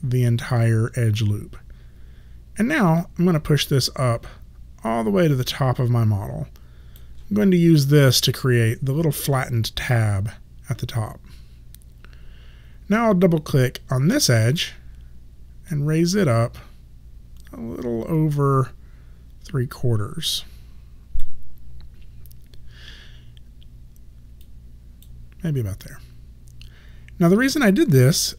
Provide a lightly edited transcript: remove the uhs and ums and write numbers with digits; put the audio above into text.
the entire edge loop. And now I'm going to push this up all the way to the top of my model. I'm going to use this to create the little flattened tab at the top. Now I'll double click on this edge and raise it up a little over 3/4. Maybe about there. Now the reason I did this